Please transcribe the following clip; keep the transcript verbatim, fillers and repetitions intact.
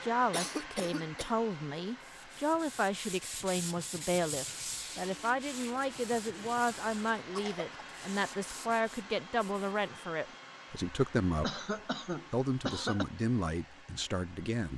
Jarlath came and told me, Jarlath, I should explain, was the bailiff, that if I didn't like it as it was, I might leave it, and that the squire could get double the rent for it. As he took them up, held them to the somewhat dim light, and started again.